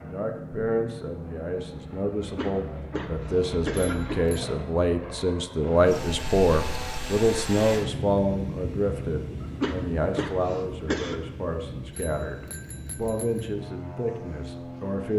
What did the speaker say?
Dark appearance of the ice is noticeable, but this has been the case of late since the light is poor. Little snow has fallen or drifted, and the ice flowers are very sparse and scattered. 12 inches in thickness, or